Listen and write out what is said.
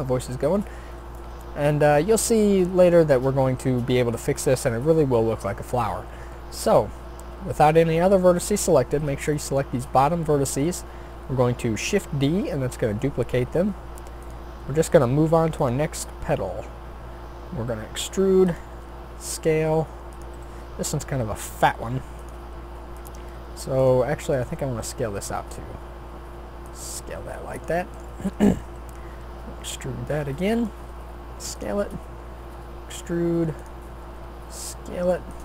The voice is going. And you'll see later that we're going to be able to fix this, and it really will look like a flower. So, without any other vertices selected, make sure you select these bottom vertices. We're going to Shift D, and that's going to duplicate them. We're just going to move on to our next petal. We're going to extrude, scale. This one's kind of a fat one. So actually I think I want to scale this out too. Scale that like that. Extrude that again. Scale it. Extrude. Scale it.